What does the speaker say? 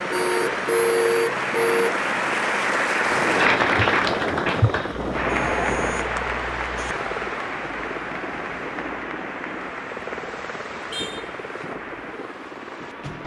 (no speech)